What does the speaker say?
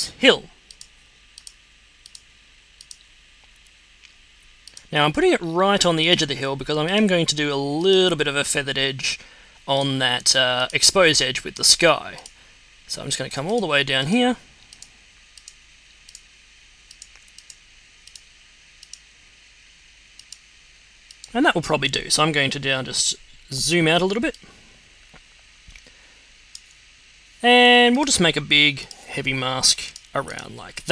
hill. Now I'm putting it right on the edge of the hill because I am going to do a little bit of a feathered edge on that exposed edge with the sky. So I'm just going to come all the way down here. And that will probably do. So I'm going to now just zoom out a little bit. And we'll just make a big heavy mask around like that.